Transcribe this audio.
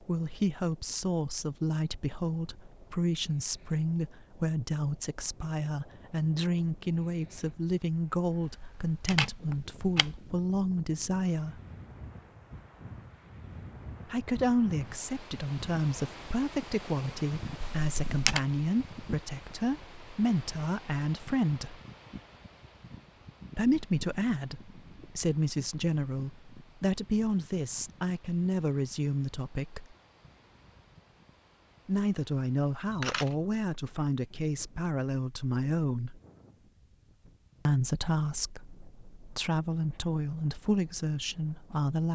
Will he Hope's source of light behold, Fruition's spring, where doubts expire, And drink, in waves of living gold, Contentment full for long desire? I could only accept it on terms of perfect equality, as a companion, protector, mentor, and friend. "Permit me to add," said Mrs. General, "that beyond this I can never resume the topic. Neither do I know how or where to find a case parallel to my own. Man's a task. Travel and toil and full exertion are the